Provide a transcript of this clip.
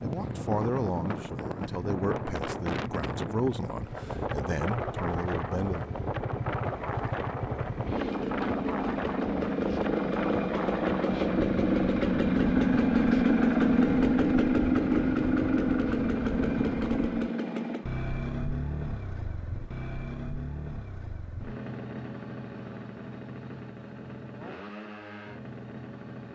They walked farther along the shore until they were past the grounds of Rosenlaund, and then, turning a little bend in